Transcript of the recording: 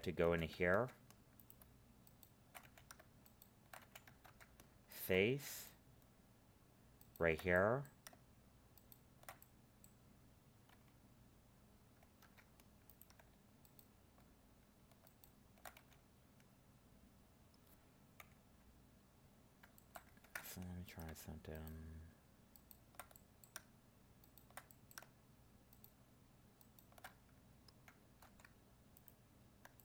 to go in here. Face. Right here. So let me try something.